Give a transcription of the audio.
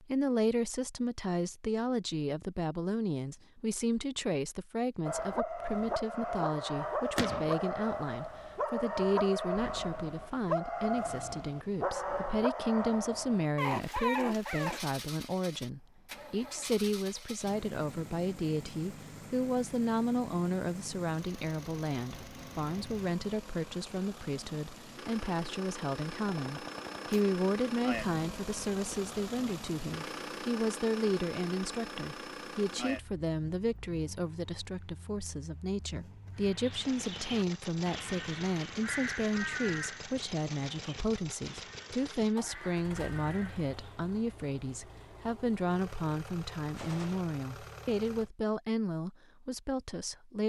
In the later systematized theology of the Babylonians, we seem to trace the fragments of a primitive mythology which was vague in outline, for the deities were not sharply defined and existed in groups. The petty kingdoms of Sumeria appear to have been tribal in origin. Each city was presided over by a deity who was the nominal owner of the surrounding arable land. Farms were rented or purchased from the priesthood, and pasture was held in common. He rewarded mankind for the services they rendered to him. He was their leader and instructor. He achieved for them the victories over the destructive forces of nature. The Egyptians obtained from that sacred land incense-bearing trees which had magical potencies. 2 famous springs at modern Hit on the Euphrates have been drawn upon from time immemorial. Created with Bel Enlil was Beltus, later